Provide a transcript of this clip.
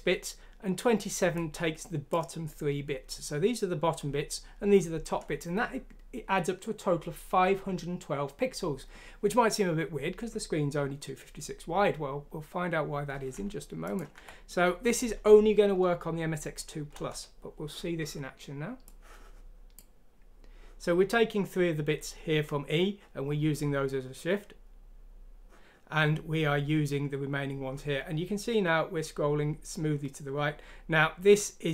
bits, and 27 takes the bottom 3 bits. So these are the bottom bits and these are the top bits, and that it adds up to a total of 512 pixels, which might seem a bit weird because the screen's only 256 wide. Well, we'll find out why that is in just a moment. So this is only going to work on the MSX2 Plus, but we'll see this in action now. So we're taking 3 of the bits here from E and we're using those as a shift, and we are using the remaining ones here, and you can see now we're scrolling smoothly to the right. Now this is